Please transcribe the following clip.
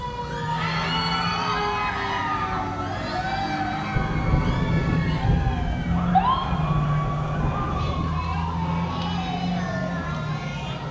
(no speech)